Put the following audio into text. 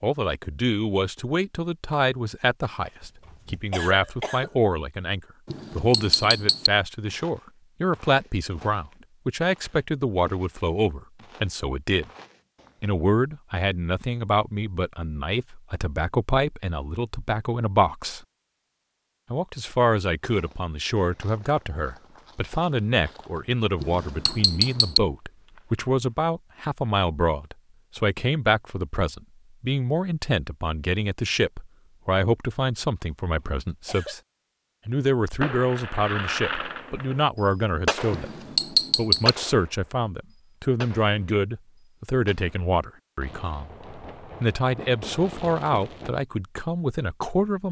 All that I could do was to wait till the tide was at the highest, keeping the raft with my oar like an anchor, to hold this side of it fast to the shore, near a flat piece of ground, which I expected the water would flow over, and so it did. In a word, I had nothing about me but a knife, a tobacco pipe, and a little tobacco in a box. I walked as far as I could upon the shore to have got to her, but found a neck or inlet of water between me and the boat, which was about half a mile broad. So I came back for the present, being more intent upon getting at the ship, where I hoped to find something for my present subs. I knew there were 3 barrels of powder in the ship, but knew not where our gunner had stowed them. But with much search I found them, 2 of them dry and good, the 3rd had taken water, very calm. And the tide ebbed so far out that I could come within a quarter of a